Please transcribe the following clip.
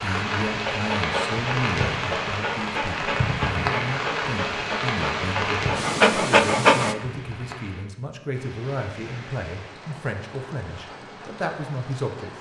And yet I am so near that I think that able to give his feelings much greater variety in play in French or Flemish, but that was not his object.